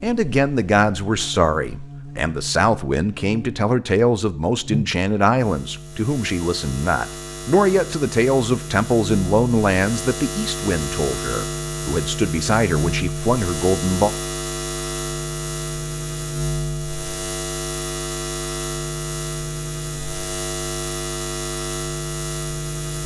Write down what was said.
And again the gods were sorry, and the South Wind came to tell her tales of most enchanted islands, to whom she listened not, nor yet to the tales of temples in lone lands that the East Wind told her, who had stood beside her when she flung her golden ball.